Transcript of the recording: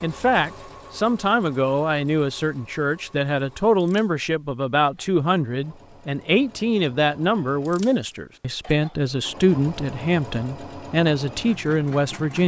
In fact, some time ago I knew a certain church that had a total membership of about 200, and 18 of that number were ministers. I spent as a student at Hampton and as a teacher in West Virginia.